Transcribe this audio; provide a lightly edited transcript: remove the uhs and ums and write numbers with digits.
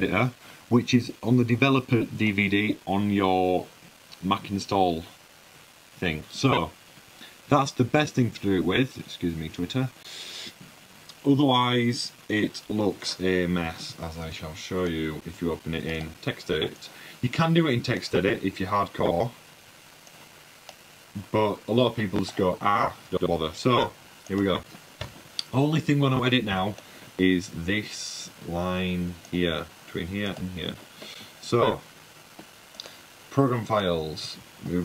editor, which is on the developer DVD on your Mac install thing. So that's the best thing to do it with. Excuse me, Twitter. Otherwise, it looks a mess, as I shall show you if you open it in TextEdit. You can do it in TextEdit if you're hardcore, but a lot of people just go, don't bother. So here we go. Only thing we're going to edit now is this line here, between here and here. So program files.